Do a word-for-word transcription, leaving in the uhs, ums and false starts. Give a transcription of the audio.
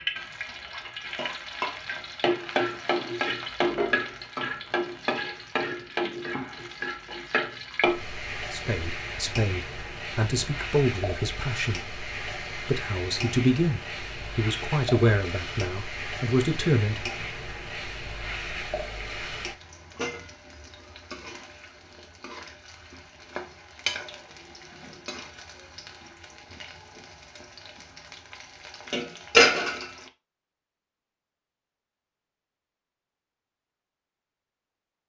Spade, spade, and to speak boldly of his passion. But how was he to begin? He was quite aware of that now, and was determined.